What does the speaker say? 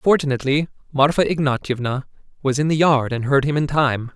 Fortunately, Marfa Ignatievna was in the yard and heard him in time.